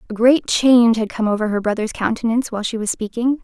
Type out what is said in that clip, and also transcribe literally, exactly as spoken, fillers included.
A great change had come over her brother's countenance while she was speaking.